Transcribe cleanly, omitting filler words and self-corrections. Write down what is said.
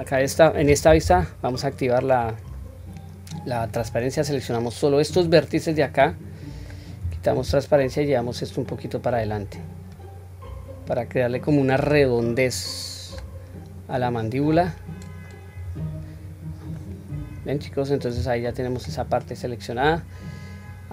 Acá en esta vista vamos a activar la transparencia, seleccionamos solo estos vértices de acá, quitamos transparencia y llevamos esto un poquito para adelante para crearle como una redondez a la mandíbula. Ven chicos, entonces ahí ya tenemos esa parte seleccionada.